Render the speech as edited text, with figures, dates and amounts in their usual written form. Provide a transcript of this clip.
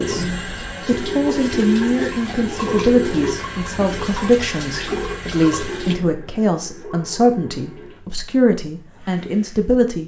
It turns into mere inconceivabilities and self-contradictions, at least into a chaos of uncertainty, obscurity, and instability.